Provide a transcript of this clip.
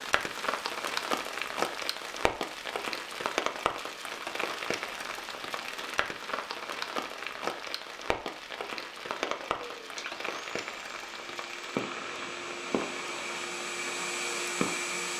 (no speech)